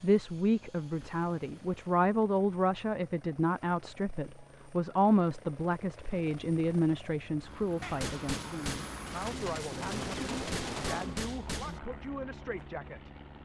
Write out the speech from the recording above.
This week of brutality, which rivaled old Russia if it did not outstrip it, was almost the blackest page in the administration's cruel fight against women. Mount, or I will have you, and put you in a straitjacket.